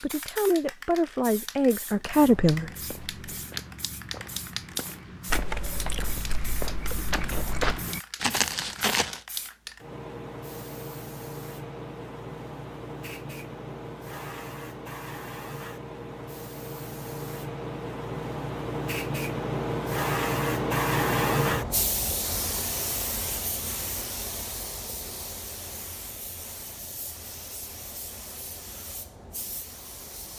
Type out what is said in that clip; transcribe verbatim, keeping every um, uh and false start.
but to tell me that butterflies' eggs are caterpillars.